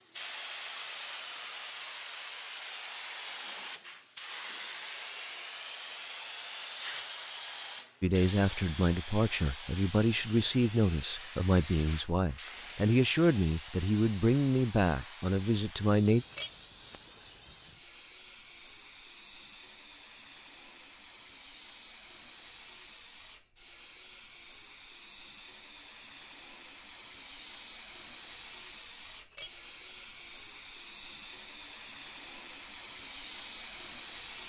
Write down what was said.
3 days after my departure, everybody should receive notice of my being his wife, and he assured me that he would bring me back on a visit to my native.